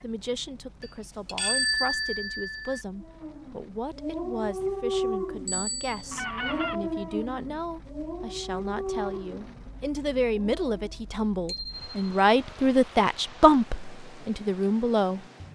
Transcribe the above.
The magician took the crystal ball and thrust it into his bosom, but what it was the fisherman could not guess, and if you do not know, I shall not tell you. Into the very middle of it he tumbled, and right through the thatch, bump, into the room below.